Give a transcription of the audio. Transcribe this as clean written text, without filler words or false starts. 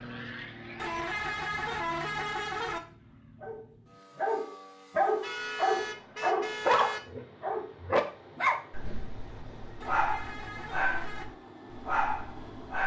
(no speech)